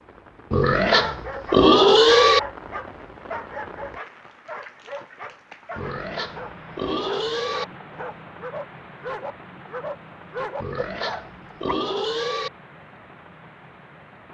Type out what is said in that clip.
(no speech)